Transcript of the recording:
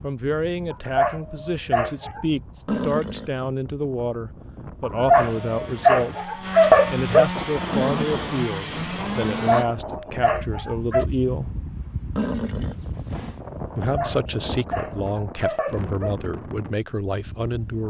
From varying attacking positions, its beak darts down into the water, but often without result, and it has to go farther afield. Then at last it captures a little eel. To have such a secret long kept from her mother would make her life unendurable.